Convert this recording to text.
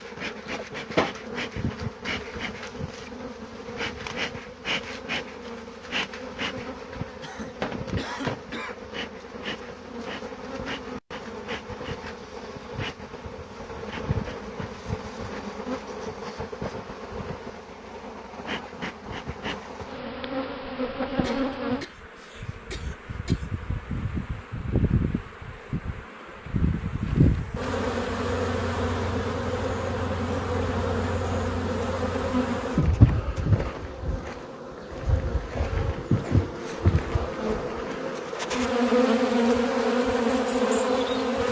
(no speech)